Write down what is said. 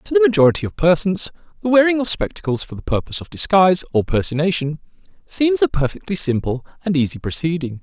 To the majority of persons, the wearing of spectacles for the purpose of disguise or personation seems a perfectly simple and easy proceeding.